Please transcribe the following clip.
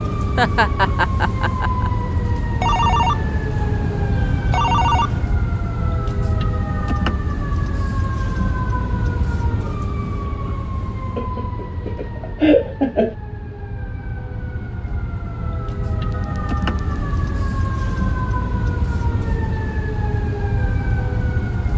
(no speech)